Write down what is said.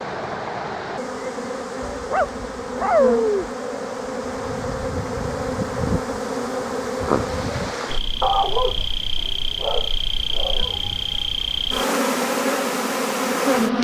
(no speech)